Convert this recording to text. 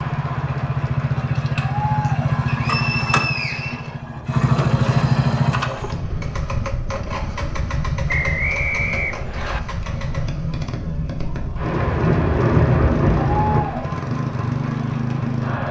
(no speech)